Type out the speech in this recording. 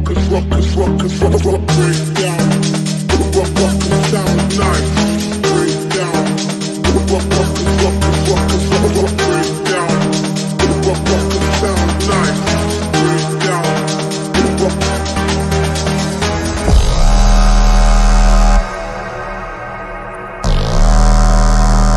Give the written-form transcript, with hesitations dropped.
Cause rock breaks down. Rock sound nice. Breaks down. Rock breaks down. Rock sound nice. Breaks down.